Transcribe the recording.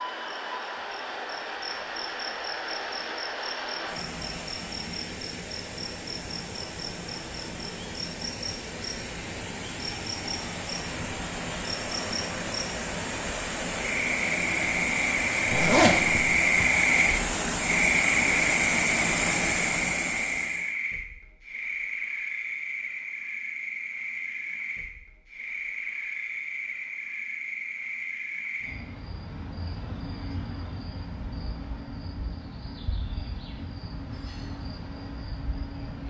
(no speech)